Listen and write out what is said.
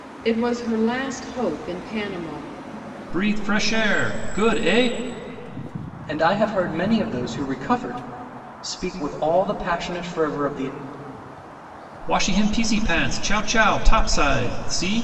It was her last hope in Panama. Breathe fresh air. Good, eh? And I have heard many of those who recovered speak with all the passionate fervor of the... Washing him PC pants, chow chow, topside, see?